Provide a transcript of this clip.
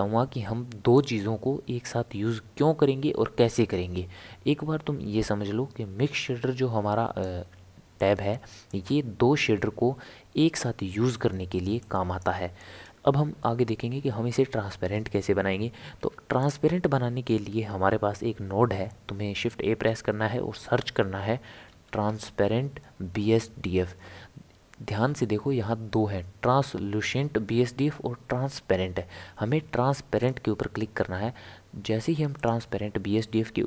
बताऊँगा कि हम दो चीज़ों को एक साथ यूज़ क्यों करेंगे और कैसे करेंगे। एक बार तुम ये समझ लो कि मिक्स शेडर जो हमारा टैब है ये दो शेडर को एक साथ यूज़ करने के लिए काम आता है। अब हम आगे देखेंगे कि हम इसे ट्रांसपेरेंट कैसे बनाएंगे। तो ट्रांसपेरेंट बनाने के लिए हमारे पास एक नोड है, तुम्हें शिफ्ट ए प्रेस करना है और सर्च करना है ट्रांसपेरेंट BSDF। ध्यान से देखो यहाँ दो हैं, ट्रांसलूसेंट BSDF और ट्रांसपेरेंट है। हमें ट्रांसपेरेंट के ऊपर क्लिक करना है। जैसे ही हम ट्रांसपेरेंट BSDF के